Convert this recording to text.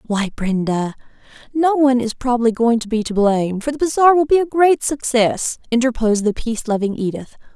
Why, Brenda, no one is probably going to be to blame, for the bazaar will be a great success, interposed the peace-loving Edith.